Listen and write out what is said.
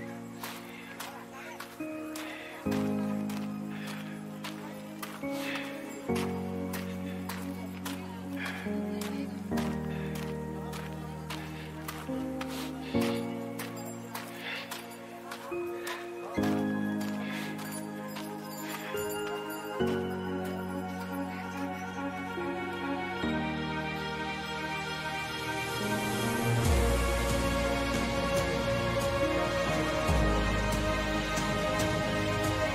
(no speech)